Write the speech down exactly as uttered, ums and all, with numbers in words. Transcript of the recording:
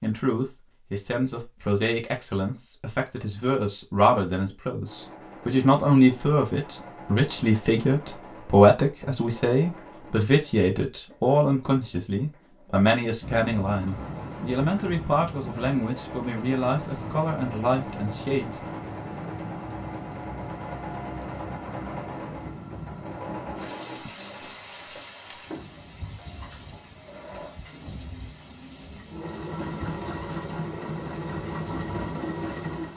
In truth, his sense of prosaic excellence affected his verse rather than his prose, which is not only fervid, richly figured, poetic as we say, but vitiated, all unconsciously, by many a scanning line. The elementary particles of language will be realized as color and light and shade.